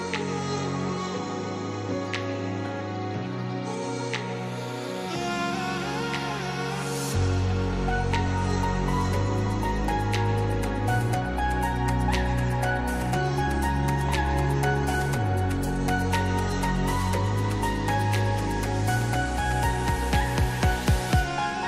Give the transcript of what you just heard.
(no speech)